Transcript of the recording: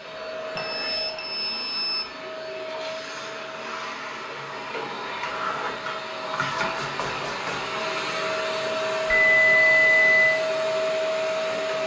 (no speech)